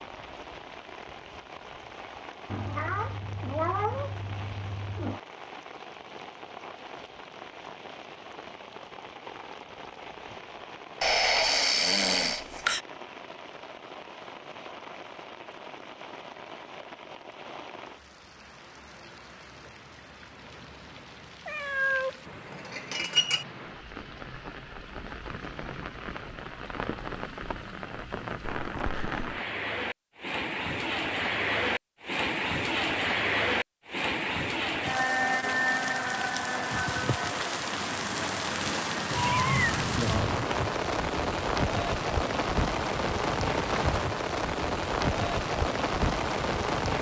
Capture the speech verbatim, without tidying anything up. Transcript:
(no speech)